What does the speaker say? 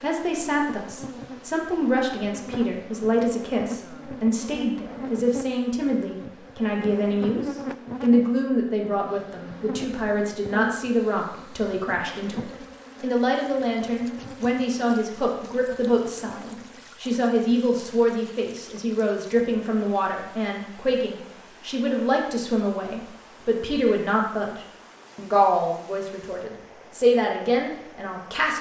As they sat thus, something brushed against Peter as light as a kiss, and stayed there, as if saying timidly, "Can I be of any use?" In the gloom that they brought with them, the two pirates did not see the rock till they crashed into it. In the light of the lantern, Wendy saw his hook grip the boat's side. She saw his evil, swarthy face as he rose, dripping from the water, and, quaking, she would have liked to swim away, but Peter would not budge. "Gall," the voice retorted. "Say that again, and I'll cast